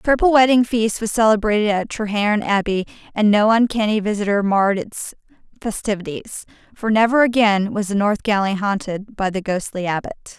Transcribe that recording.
Purple Wedding Feast was celebrated at Treherne Abbey, and no uncanny visitor marred its festivities, for never again was the North Gallery haunted by the ghostly abbot.